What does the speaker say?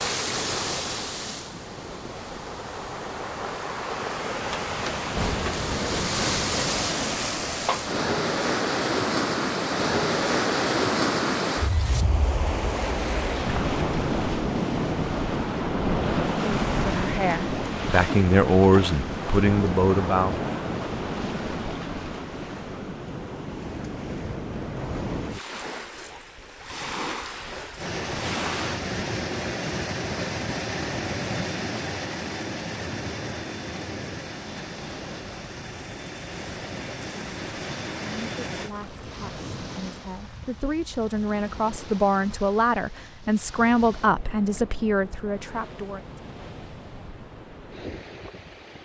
Backing their oars and putting the boat about. The three children ran across the barn to a ladder and scrambled up and disappeared through a trapdoor.